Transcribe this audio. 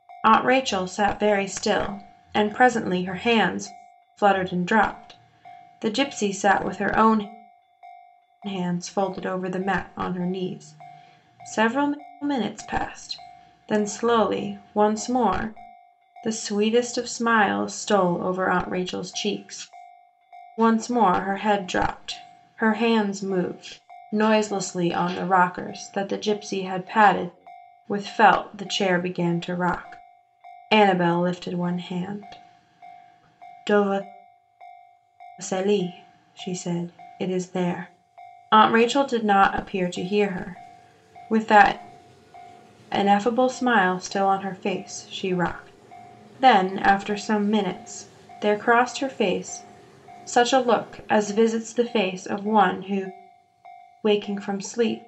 Aunt Rachel sat very still, and presently her hands fluttered and dropped. The gypsy sat with her own hands folded over the mat on her knees. Several minutes passed. Then slowly, once more, the sweetest of smiles stole over Aunt Rachel's cheeks. Once more her head dropped. Her hands moved noiselessly on the rockers that the gypsy had padded with felt. The chair began to rock. Annabel lifted one hand. "Dova Sali," she said. "It is there." Aunt Rachel did not appear to hear her. With that ineffable smile still on her face, she rocked. Then, after some minutes, there crossed her face such a look as visits the face of one who, waking from sleep,